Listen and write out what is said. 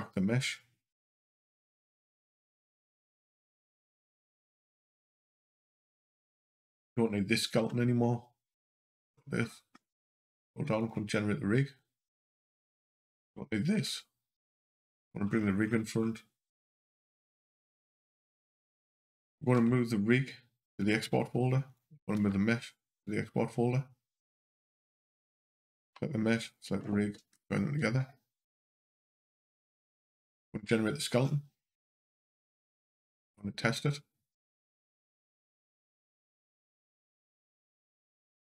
the mesh. Don't need this skeleton anymore. This. Go down, go and generate the rig. Don't need this. I'm going to bring the rig in front. I'm going to move the rig to the export folder. I'm going to move the mesh to the export folder. Select the mesh, select the rig, join them together. We'll generate the skeleton. I'm going to test it.